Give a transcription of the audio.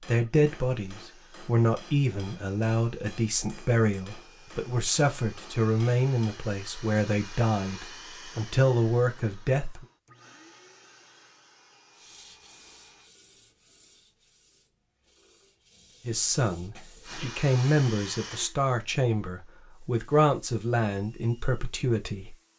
Their dead bodies were not even allowed a decent burial, but were suffered to remain in the place where they died until the work of death. His son became members of the Star Chamber with grants of land in perpetuity.